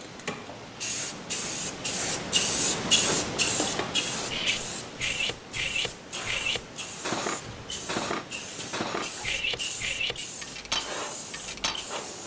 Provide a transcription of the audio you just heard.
(no speech)